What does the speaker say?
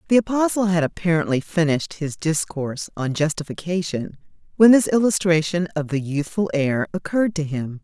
The apostle had apparently finished his discourse on justification when this illustration of the youthful heir occurred to him.